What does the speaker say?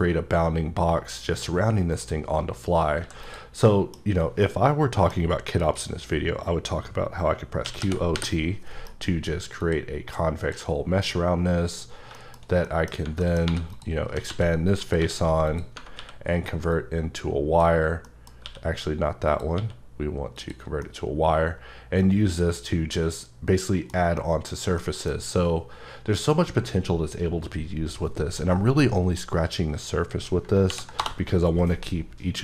create a bounding box just surrounding this thing on the fly. So, you know, if I were talking about KitOps in this video, I would talk about how I could press QOT to just create a convex hull mesh around this that I can then, you know, expand this face on and convert into a wire. Actually, not that one. We want to convert it to a wire and use this to just basically add onto surfaces. So there's so much potential that's able to be used with this, and I'm really only scratching the surface with this because I want to keep each